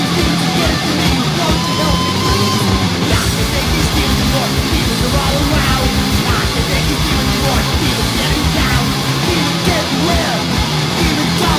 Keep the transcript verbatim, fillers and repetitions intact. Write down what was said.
(no speech)